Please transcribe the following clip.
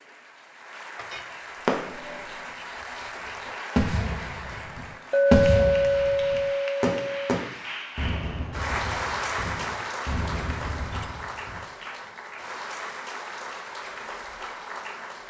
(no speech)